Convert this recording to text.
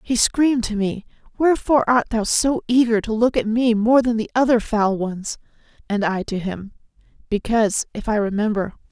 He screamed to me, "Wherefore art thou so eager to look at me more than the other foul ones?" And I to him, "Because, if I remember,